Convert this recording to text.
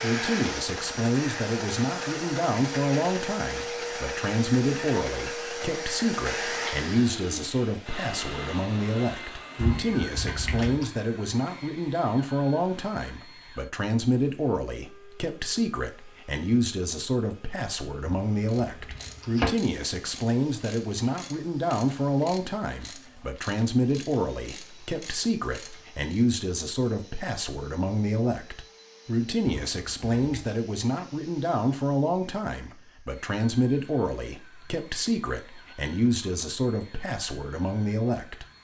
Rutilius explains that it was not written down for a long time, but transmitted orally, kept secret, and used as a sort of password among the elect. Rutilius explains that it was not written down for a long time, but transmitted orally, kept secret, and used as a sort of password among the elect. Rutilius explains that it was not written down for a long time, but transmitted orally, kept secret, and used as a sort of password among the elect. Rutilius explains that it was not written down for a long time, but transmitted orally, kept secret, and used as a sort of password among the elect.